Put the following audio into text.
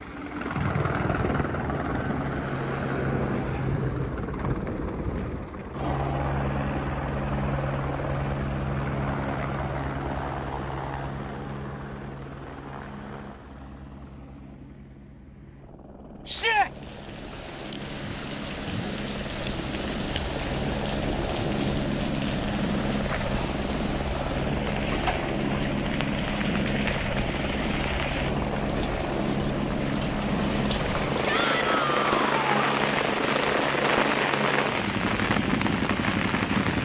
Shit!